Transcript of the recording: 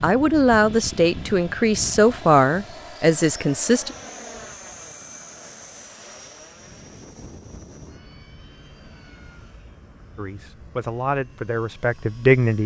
I would allow the state to increase so far as is consistent with allotted for their respective dignity